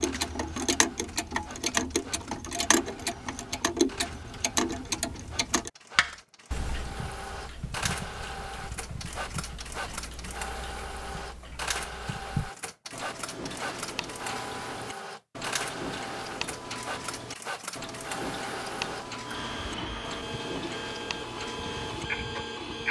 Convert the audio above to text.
(no speech)